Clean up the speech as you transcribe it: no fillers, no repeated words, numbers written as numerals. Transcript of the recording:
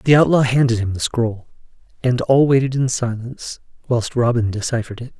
The outlaw handed him the scroll, and all waited in silence whilst Robin deciphered it.